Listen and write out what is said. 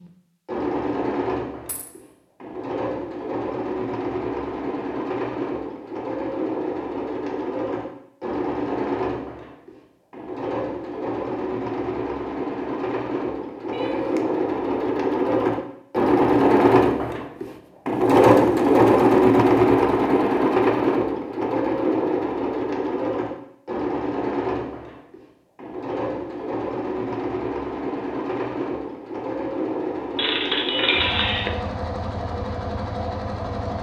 (no speech)